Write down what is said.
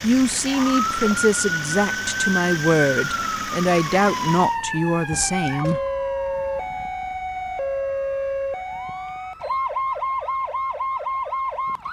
You see me, Princess, exact to my word, and I doubt not you are the same.